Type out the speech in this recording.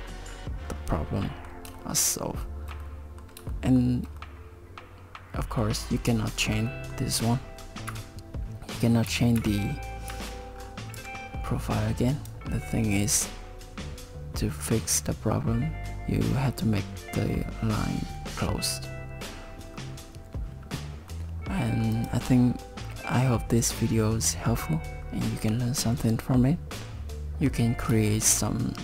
the problem are solved. And of course you cannot change this one. You cannot change the profile again. The thing is, to fix the problem you have to make the line closed. And I hope this video is helpful and you can learn something from it. You can create some